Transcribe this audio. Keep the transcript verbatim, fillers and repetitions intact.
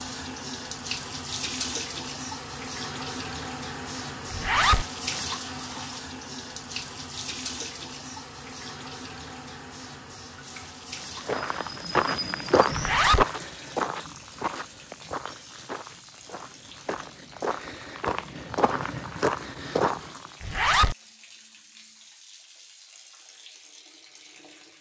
(no speech)